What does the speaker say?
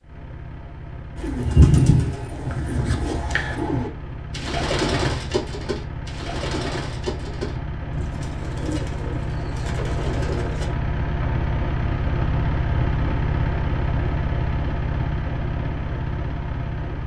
(no speech)